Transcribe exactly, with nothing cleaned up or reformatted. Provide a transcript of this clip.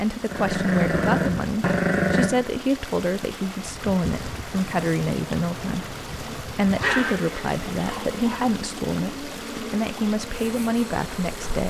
and to the question where he got the money, she said that he had told her that he had stolen it from Katerina Ivanovna, and that she had replied to that that he hadn't stolen it, and that he must pay the money back next day.